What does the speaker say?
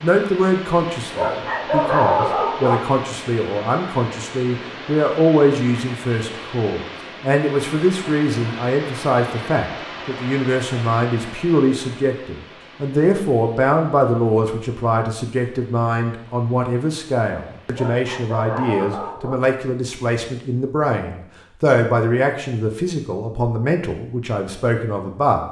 Note the word consciously, because, whether consciously or unconsciously, we are always using first cause. And it was for this reason I emphasized the fact that the universal mind is purely subjective, and therefore bound by the laws which apply to subjective mind on whatever scale, origination of ideas to molecular displacement in the brain, though by the reaction of the physical upon the mental, which I have spoken of above,